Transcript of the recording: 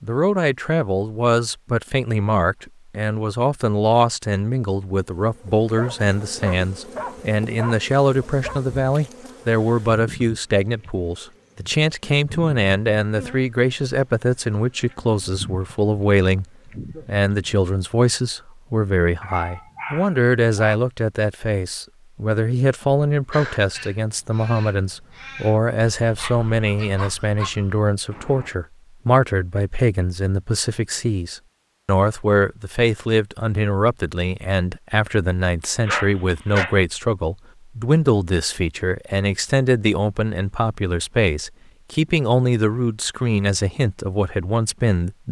The road I traveled was but faintly marked, and was often lost and mingled with the rough boulders and the sands, and in the shallow depression of the valley, there were but a few stagnant pools. The chant came to an end, and the three gracious epithets in which it closes were full of wailing, and the children's voices were very high. I wondered, as I looked at that face, whether he had fallen in protest against the Mohammedans, or, as have so many, in a Spanish endurance of torture, martyred by pagans in the Pacific seas. North, where the faith lived uninterruptedly, and after the 9th century with no great struggle, dwindled this feature and extended the open and popular space, keeping only the rude screen as a hint of what had once been